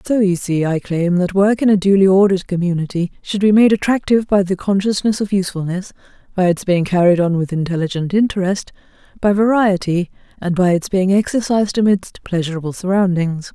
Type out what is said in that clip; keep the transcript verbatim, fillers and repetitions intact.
So you see, I claim that work in a duly ordered community should be made attractive by the consciousness of usefulness, by its being carried on with intelligent interest, by variety, and by its being exercised amidst pleasurable surroundings.